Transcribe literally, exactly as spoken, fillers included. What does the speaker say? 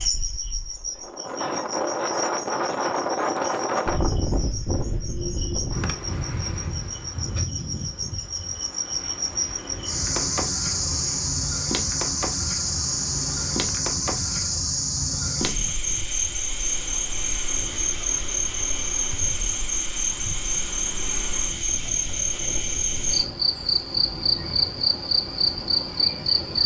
(no speech)